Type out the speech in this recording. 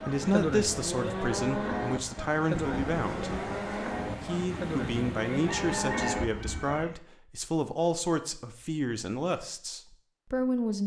And is not this the sort of prison in which the tyrant will be bound? He, who being by nature such as we have described, is full of all sorts of fears and lusts. Berwin was